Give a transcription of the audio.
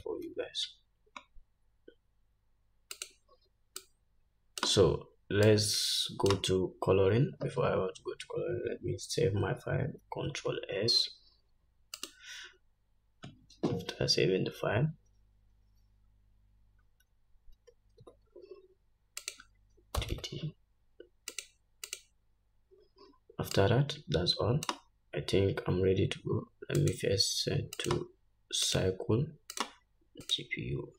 for you guys. So let's go to coloring. Before I want to go to coloring, let me save my file. Control S. After saving the file, after that, that's all. I think I'm ready to go. Let me first set to cycle GPU